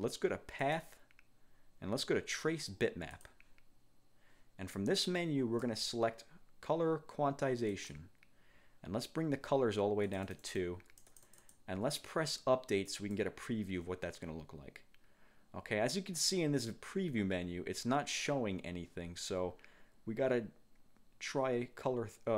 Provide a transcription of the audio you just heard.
Let's go to Path, and let's go to Trace Bitmap. And from this menu, we're going to select Color Quantization. And let's bring the colors all the way down to 2. And let's press Update so we can get a preview of what that's going to look like. Okay, as you can see in this preview menu, it's not showing anything, so we got to try